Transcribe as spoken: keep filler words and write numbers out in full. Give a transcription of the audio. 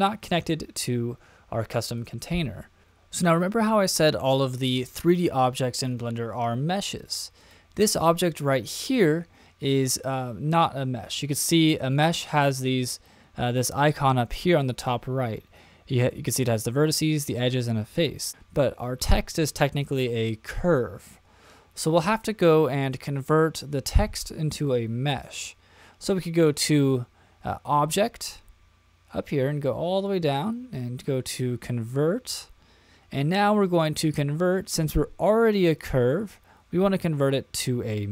not connected to our custom container. So now remember how I said all of the three D objects in Blender are meshes. This object right here is uh, not a mesh. You can see a mesh has these uh, this icon up here on the top right. You, you can see it has the vertices, the edges, and a face. But our text is technically a curve. So we'll have to go and convert the text into a mesh. So we could go to uh, Object up here and go all the way down and go to Convert. And now we're going to convert, since we're already a curve, we want to convert it to a